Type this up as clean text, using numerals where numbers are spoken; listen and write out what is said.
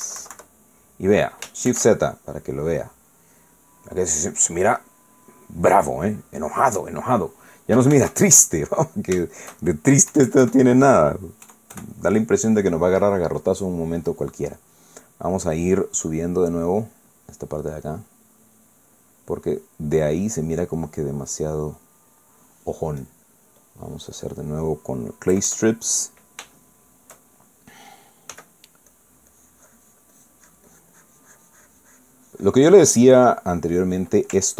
Y vea, Shift Z para que lo vea. Se mira bravo, enojado. Ya no se mira triste, que de triste esto no tiene nada. Da la impresión de que nos va a agarrar a garrotazo en un momento cualquiera. Vamos a ir subiendo de nuevo esta parte de acá, porque de ahí se mira como que demasiado ojón. Vamos a hacer de nuevo con clay strips. Lo que yo le decía anteriormente, esto